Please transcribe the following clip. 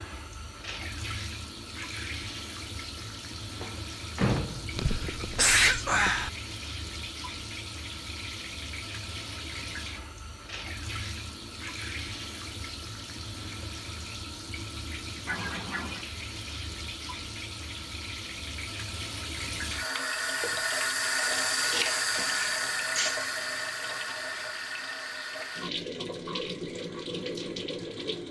(no speech)